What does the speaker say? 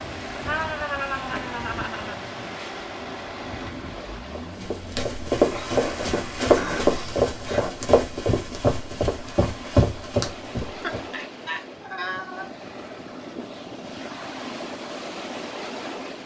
(no speech)